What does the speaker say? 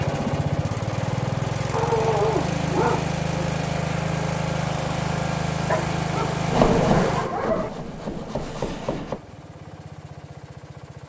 (no speech)